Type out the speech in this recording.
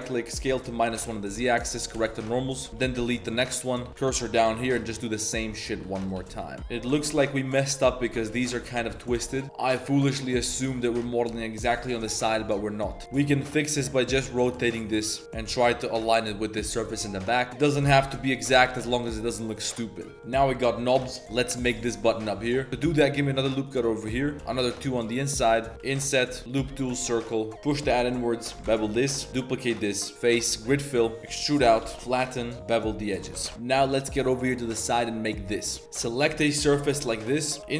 click, scale to -1 on the z-axis, correct the normals, then delete the next one, cursor down here, and just do the same shit one more time. It looks like we messed up because these are kind of twisted. I foolishly assumed that we're modeling exactly on the side, but we're not. We can fix this by just rotating this and try to align it with this surface in the back. It doesn't have to be exact as long as it doesn't look stupid. Now we got knobs. Let's make this button up here. To do that, give me another loop cut over here, another 2 on the inside, inset, loop tool, circle, push the add inwards, bevel this, duplicate this, face, grid fill, extrude out, flatten, bevel the edges. Now let's get over here to the side and make this. Select a surface like this,